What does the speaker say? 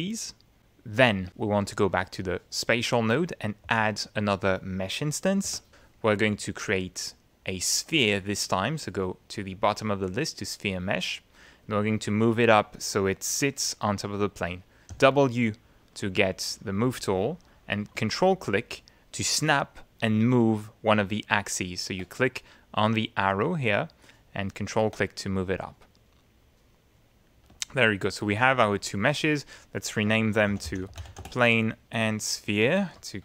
these. Then we want to go back to the spatial node and add another mesh instance. We're going to create a sphere this time. So go to the bottom of the list to sphere mesh. And we're going to move it up so it sits on top of the plane. W to get the move tool and control click to snap and move one of the axes. So you click on the arrow here and control click to move it up. There you go. So we have our two meshes. Let's rename them to plane and sphere to